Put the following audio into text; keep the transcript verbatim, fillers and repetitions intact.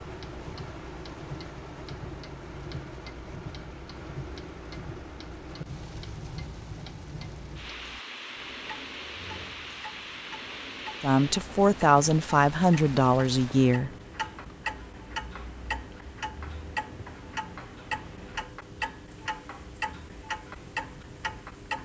to four thousand five hundred dollars a year.